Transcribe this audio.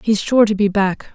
He's sure to be back.